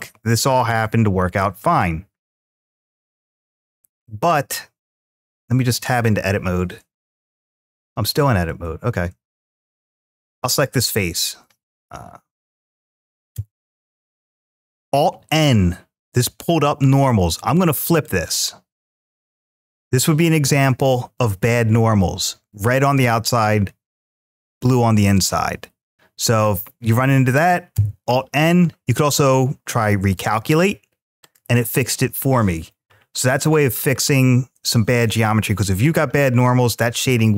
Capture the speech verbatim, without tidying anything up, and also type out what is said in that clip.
This all happened to work out fine. But let me just tab into edit mode. I'm still in edit mode. Okay. I'll select this face. Uh, Alt N. This pulled up normals. I'm going to flip this. This would be an example of bad normals. Red on the outside, blue on the inside. So if you run into that, Alt N, you could also try recalculate, and it fixed it for me. So that's a way of fixing some bad geometry, because if you got bad normals, that shading